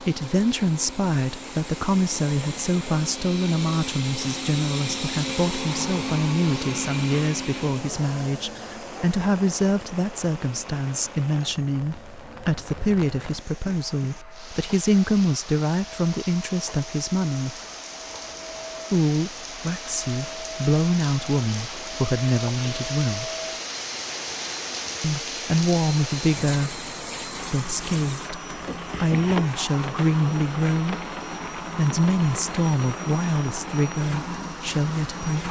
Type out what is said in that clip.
It then transpired that the commissary had so far stolen a march on Mrs. General as to have bought himself an annuity some years before his marriage, and to have reserved that circumstance in mentioning, at the period of his proposal, that his income was derived from the interest of his money. Fool, waxy, blown-out woman, who had never mated well, and warm with vigour, though scathed by long shall greenly grow, and many a storm of wildest rigour shall yet break